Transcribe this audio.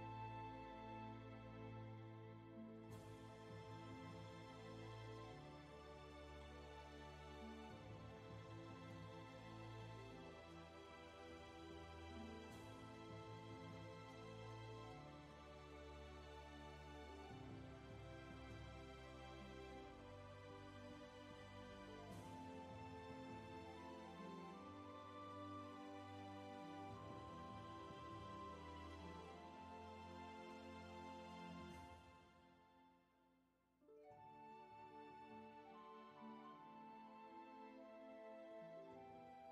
(no speech)